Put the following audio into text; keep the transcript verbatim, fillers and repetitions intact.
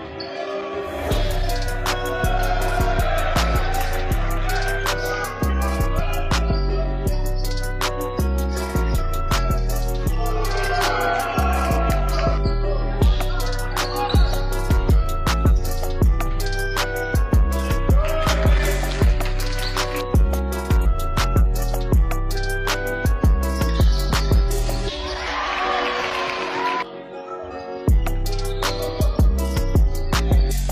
(no speech)